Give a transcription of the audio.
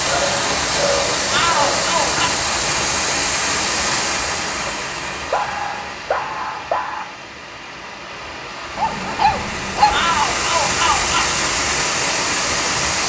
(no speech)